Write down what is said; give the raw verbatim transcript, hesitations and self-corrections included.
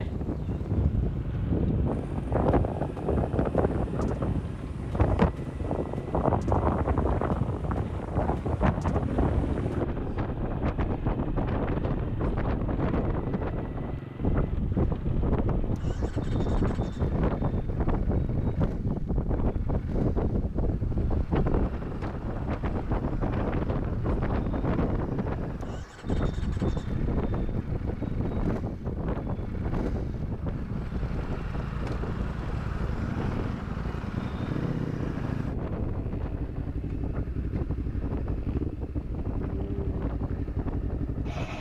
(no speech)